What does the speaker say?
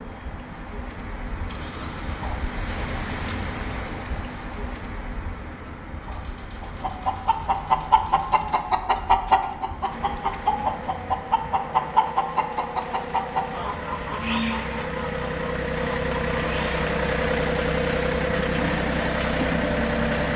(no speech)